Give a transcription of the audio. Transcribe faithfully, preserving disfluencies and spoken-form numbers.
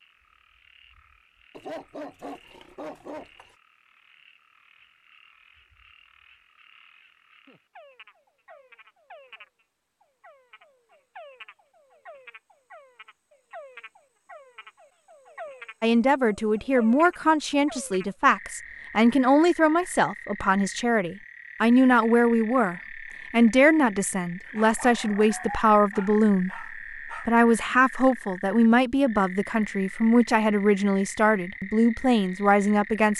I endeavored to adhere more conscientiously to facts, and can only throw myself upon his charity. I knew not where we were, and dared not descend, lest I should waste the power of the balloon. But I was half hopeful that we might be above the country from which I had originally started, blue plains rising up against